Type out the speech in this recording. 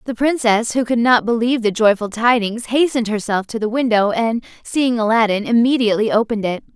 The princess, who could not believe the joyful tidings, hastened herself to the window and, seeing Aladdin, immediately opened it.